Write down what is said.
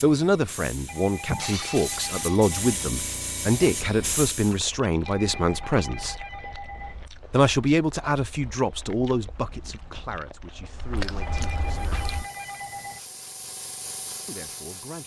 There was another friend, one Captain Fawkes, at the lodge with them, and Dick had at first been restrained by this man's presence. Then I shall be able to add a few drops to all those buckets of claret which you threw in my teacups now. Therefore, gradually